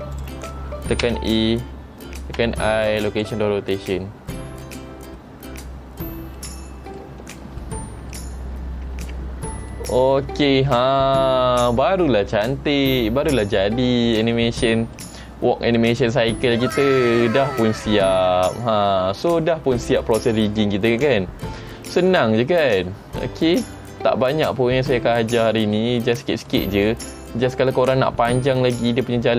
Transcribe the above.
tekan E, tekan I, location door rotation. Okey, barulah cantik, barulah jadi animation walk animation cycle kita. Dah pun siap. So dah pun siap proses rigging kita kan. Senang je kan. Okey, tak banyak pun yang saya akan ajar hari ni, just sikit-sikit je. Just kalau korang nak panjang lagi dia punya jalan